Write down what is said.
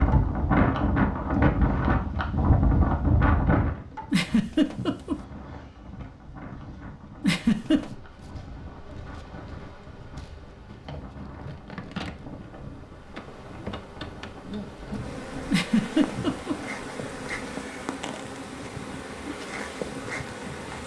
(no speech)